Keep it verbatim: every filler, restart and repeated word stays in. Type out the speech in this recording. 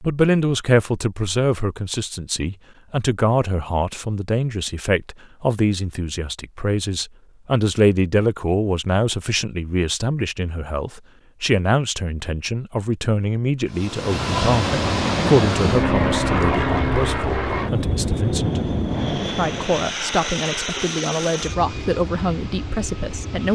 But Belinda was careful to preserve her consistency and to guard her heart from the dangerous effect of these enthusiastic praises, and as Lady Delacour was now sufficiently re-established in her health, she announced her intention of returning immediately to Oakham Park, according to her promise to Lady Anne Percival and to Mister Vincent. Cried Cora, stopping unexpectedly on a ledge of rock that overhung a deep precipice at no